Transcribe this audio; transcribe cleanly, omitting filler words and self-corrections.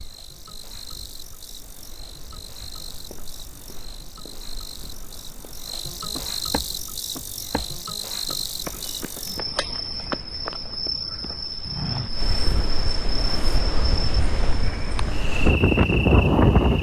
(no speech)